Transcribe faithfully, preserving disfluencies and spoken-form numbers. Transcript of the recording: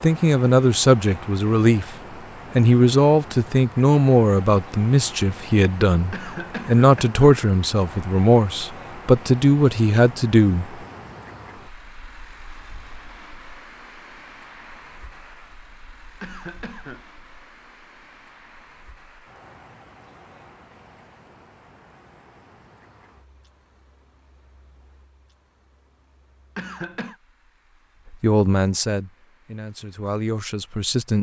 Thinking of another subject was a relief, and he resolved to think no more about the mischief he had done, and not to torture himself with remorse, but to do what he had to do. The old man said, in answer to Alyosha's persistent